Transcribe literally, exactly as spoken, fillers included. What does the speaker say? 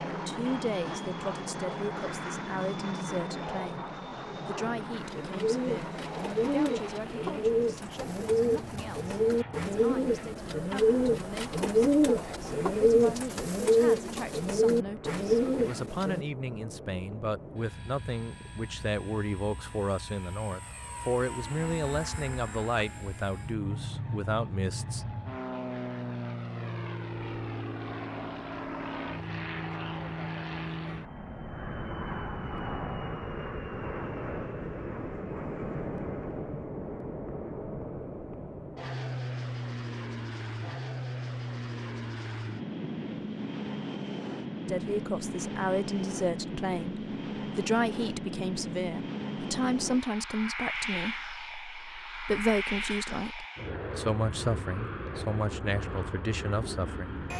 For two days they plodded steadily across this arid and deserted plain. The dry heat became severe. The gauchos were actually injured with some shot wounds and nothing else. At times they took advantage of the natives' which has attracted some notice. It was upon an evening in Spain, but with nothing which that word evokes for us in the north, for it was merely a lessening of the light without dews, without mists. Steadily across this arid and deserted plain. The dry heat became severe. Time sometimes comes back to me, but very confused like. So much suffering, so much national tradition of suffering.